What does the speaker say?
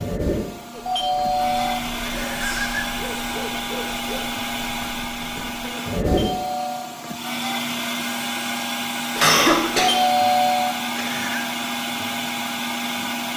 (no speech)